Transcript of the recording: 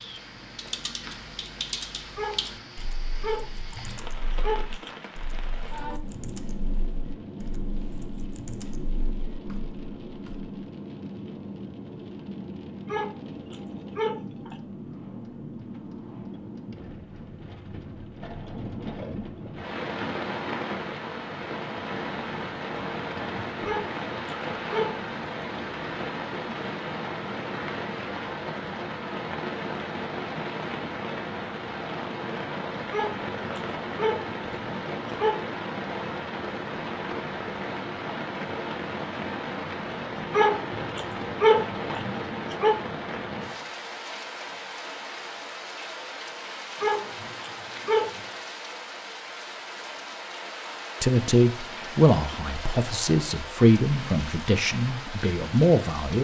Will our hypothesis of freedom from tradition be of more value